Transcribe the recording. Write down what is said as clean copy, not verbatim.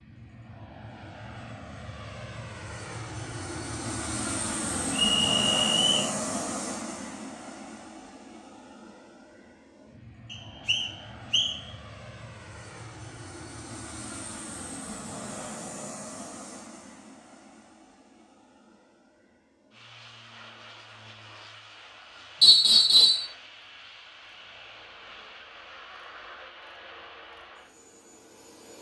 (no speech)